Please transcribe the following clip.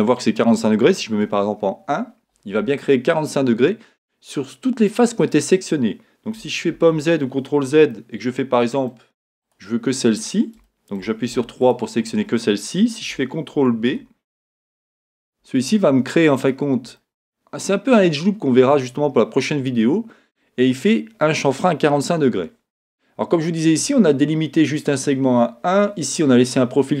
On va voir que c'est 45 degrés. Si je me mets par exemple en 1, il va bien créer 45 degrés sur toutes les faces qui ont été sectionnées. Donc si je fais pomme Z ou CTRL Z et que je fais par exemple, je veux que celle-ci, donc j'appuie sur 3 pour sélectionner que celle-ci. Si je fais CTRL B, celui-ci va me créer en fin de compte, c'est un peu un edge loop qu'on verra justement pour la prochaine vidéo, et il fait un chanfrein à 45 degrés. Alors comme je vous disais ici, on a délimité juste un segment à 1, ici on a laissé un profil